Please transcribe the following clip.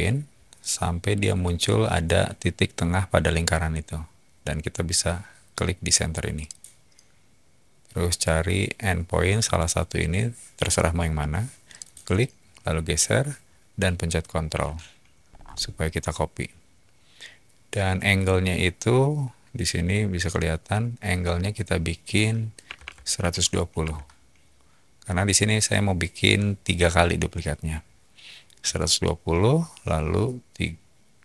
masukin sampai dia muncul ada titik tengah pada lingkaran itu. Dan kita bisa klik di center ini. Terus cari endpoint salah satu ini, terserah mau yang mana. Klik, lalu geser, dan pencet Ctrl supaya kita copy. Dan angle-nya itu di sini bisa kelihatan, angle-nya kita bikin 120. Karena di sini saya mau bikin 3 kali duplikatnya. 120 lalu